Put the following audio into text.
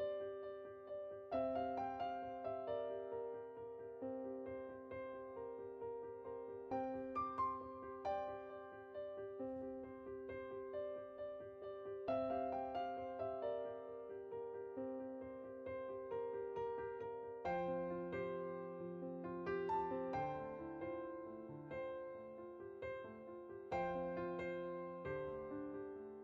(no speech)